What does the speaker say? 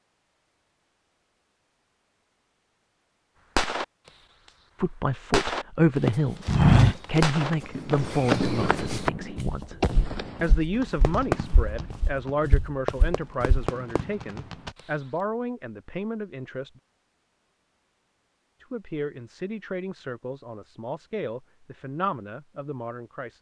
Foot by foot over the hill. Can he make them fall into line as he thinks he wants? As the use of money spread, as larger commercial enterprises were undertaken, as borrowing and the payment of interest to appear in city trading circles on a small scale, the phenomena of the modern crisis.